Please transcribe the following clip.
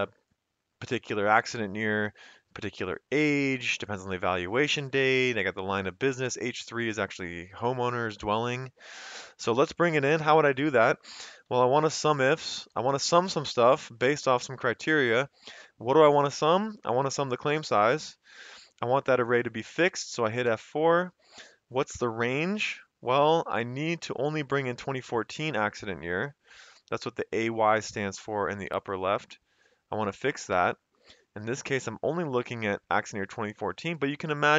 particular accident year, particular age, depends on the evaluation date. I got the line of business. H3 is actually homeowners, dwelling. So let's bring it in. How would I do that? Well, I want to sum ifs. I want to sum some stuff based off some criteria. What do I want to sum? I want to sum the claim size. I want that array to be fixed, so I hit F4. What's the range? Well, I need to only bring in 2014 accident year. That's what the AY stands for in the upper left. I want to fix that. In this case, I'm only looking at accident year 2014, but you can imagine